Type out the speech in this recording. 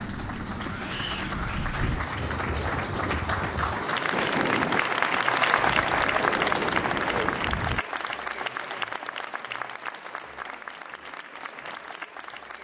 (no speech)